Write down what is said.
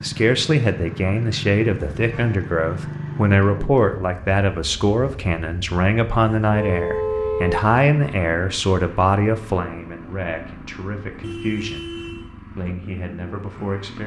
Scarcely had they gained the shade of the thick undergrowth, when a report like that of a score of cannons rang upon the night air, and high in the air soared a body of flame and wreck in terrific confusion, like he had never before experienced.